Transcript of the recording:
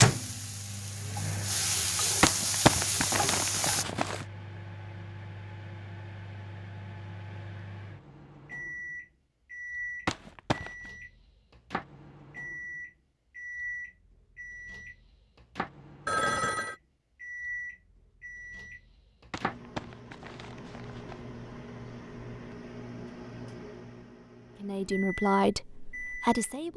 Canadian replied, "A disabled